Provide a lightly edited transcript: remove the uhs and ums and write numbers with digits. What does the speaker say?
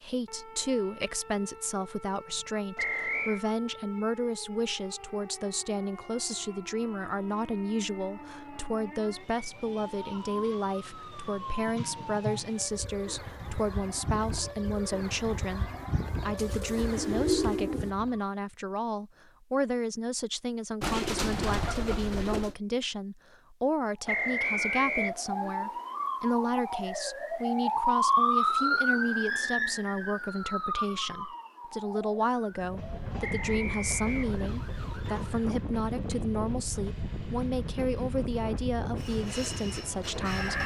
Hate, too, expends itself without restraint. Revenge and murderous wishes towards those standing closest to the dreamer are not unusual, toward those best beloved in daily life, toward parents, brothers, and sisters, toward one's spouse and one's own children. Either the dream is no psychic phenomenon after all, or there is no such thing as unconscious mental activity in the normal condition, or our technique has a gap in it somewhere. In the latter case, we need cross only a few intermediate steps in our work of interpretation. I said a little while ago that the dream has some meaning, that from the hypnotic to the normal sleep, one may carry over the idea of the existence at such times